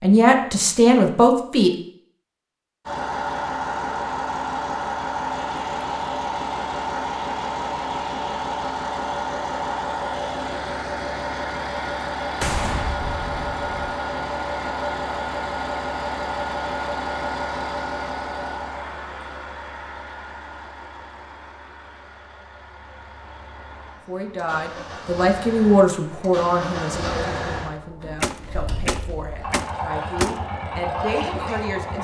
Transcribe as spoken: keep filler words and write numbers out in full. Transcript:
and yet to stand with both feet before he died, the life-giving waters were poured on him as he lived between life and death, felt pain for it. I do. And David Courtier's